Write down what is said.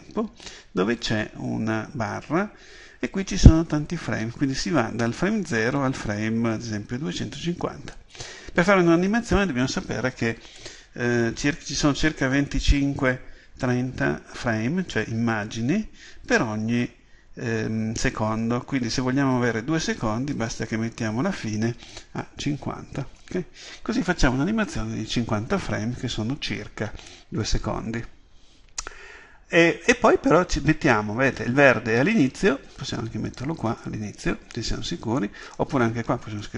dove c'è una barra e qui ci sono tanti frame, quindi si va dal frame 0 al frame ad esempio 250. Per fare un'animazione dobbiamo sapere che ci sono circa 25-30 frame, cioè immagini, per ogni secondo, quindi se vogliamo avere 2 secondi basta che mettiamo la fine a 50, okay? Così facciamo un'animazione di 50 frame che sono circa 2 secondi. E poi però ci mettiamo, vedete, il verde è all'inizio, possiamo anche metterlo qua all'inizio, se siamo sicuri, oppure anche qua possiamo scrivere